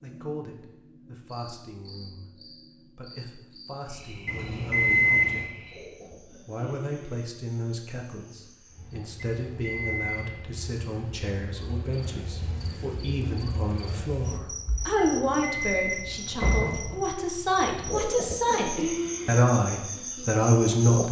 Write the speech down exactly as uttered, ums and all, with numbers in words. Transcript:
They called it the fasting room. But if fasting were the only object, why were they placed in those kettles, instead of being allowed to sit on chairs or benches, or even on the floor? "Oh, Whitebird," she chuckled, "what a sight! What a sight!" Had I that I was not